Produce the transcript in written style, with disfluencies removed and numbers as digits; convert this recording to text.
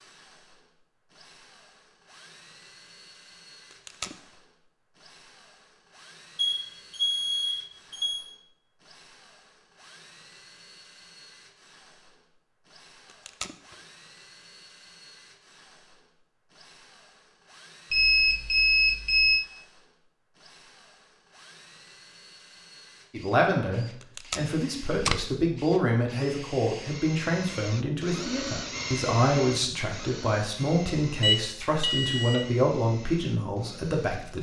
Lavender, and for this purpose the big ballroom at Hever Court had been transformed into a theatre. His eye was attracted by a small tin case thrust into one of the oblong pigeonholes at the back of the